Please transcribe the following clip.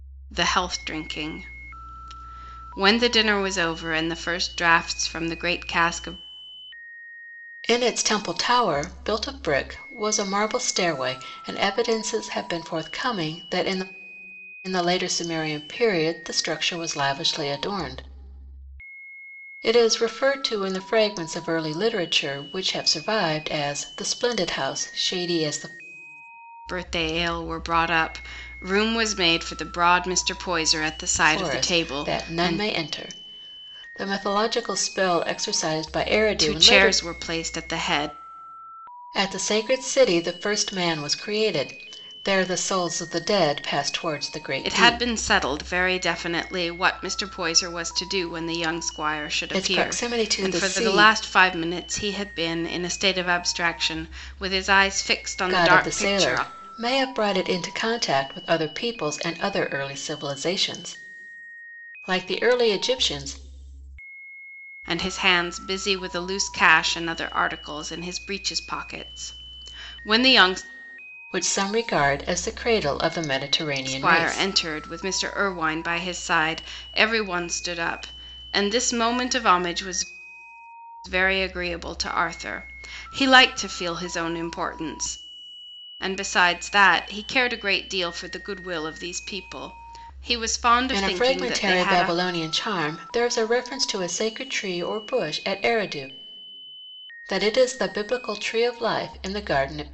THE HEALTH DRINKING. When the dinner was over, and the first draughts from the great cask of... In its temple tower, built of brick, was a marble stairway, and evidences have been forthcoming that in the later Sumerian period the structure was lavishly adorned. It is referred to in the fragments of early literature which have survived as the splendid house, shady as the birthday ale were brought up. Room was made for the broad Mr. Poyser at the side of the table, that none may enter. The mythological spell exercised by Eridu. 2 chairs were placed at the head. At the sacred city the first man was created. There the souls of the dead passed towards the great deep. It had been settled very definitely what Mr. Poyser was to do when the young squire should appear. Its proximity to the sea, and for the last 5 minutes he had been in a state of abstraction, with his eyes fixed on the dark picture. Sailor may have brought it into contact with other peoples and other early civilizations. Like the early Egyptians, and his hands busy with the loose cash and other articles in his breeches pockets. When the young, which some regard as the cradle of the Mediterranean squire race, entered with Mr. Irwine by his side, everyone stood up, and this moment of homage was very agreeable to Arthur. He liked to feel his own importance, and besides that, he cared a great deal for the goodwill of these people. He was fond of thinking that they had in a fragmentary Babylonian charm, there is a reference to a sacred tree or bush at Eridu, that it is the biblical tree of life in the Garden of